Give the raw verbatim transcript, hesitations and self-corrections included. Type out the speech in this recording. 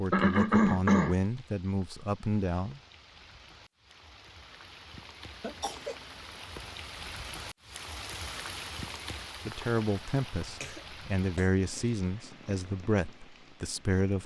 or to look upon the wind that moves up and down. The terrible tempest and the various seasons as the breath, the spirit of